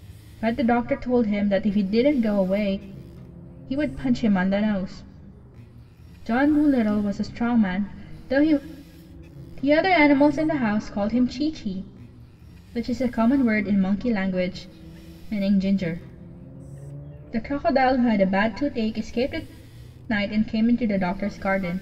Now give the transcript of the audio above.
But the doctor told him that if he didn't go away, he would punch him on the nose. John Dolittle was a strong man, though the other animals in the house called him Chi-Chi, which is a common word in monkey language, meaning ginger. The crocodile who had a bad toothache escaped at night and came into the doctor's garden.